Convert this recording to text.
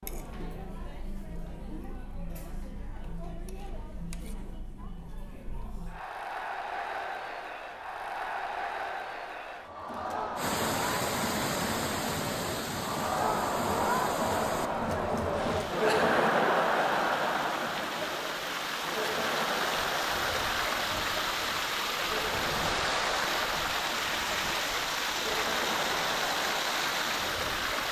(no speech)